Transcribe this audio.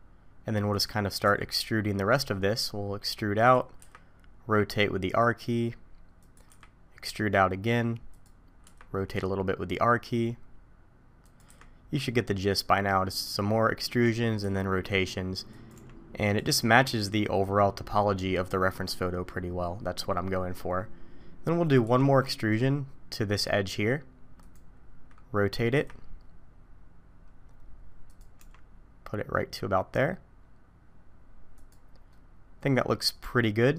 And then we'll just kind of start extruding the rest of this. We'll extrude out, rotate with the R key, extrude out again, rotate a little bit with the R key. You should get the gist by now. Just some more extrusions and then rotations. And it just matches the overall topology of the reference photo pretty well. That's what I'm going for. Then we'll do one more extrusion to this edge here. Rotate it. Put it right to about there. I think that looks pretty good.